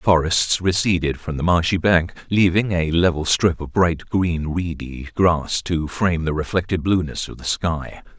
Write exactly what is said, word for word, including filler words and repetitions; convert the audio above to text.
Forests receded from the marshy bank, leaving a level strip of bright green reedy grass to frame the reflected blueness of the sky.